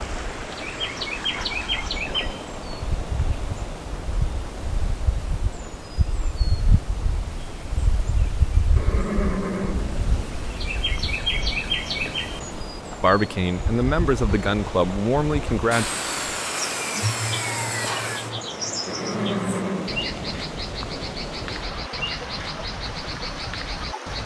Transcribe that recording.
Barbicane and the members of the gun club warmly congratulated.